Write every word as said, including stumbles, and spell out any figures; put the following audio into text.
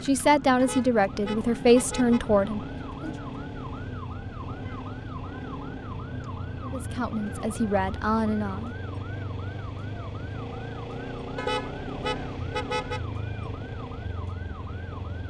She sat down as he directed, with her face turned toward him. His countenance as he read on and on.